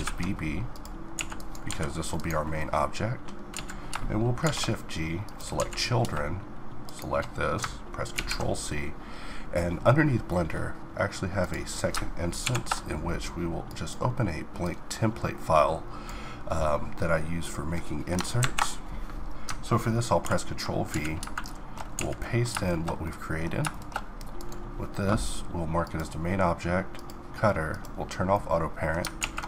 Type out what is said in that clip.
is BB, because this will be our main object. And we'll press Shift G, select Children, select this, press Control C, and underneath Blender, I actually have a second instance in which we will just open a blank template file that I use for making inserts. So for this, I'll press Control V. We'll paste in what we've created. With this, we'll mark it as the main object. Cutter, we'll turn off auto parent.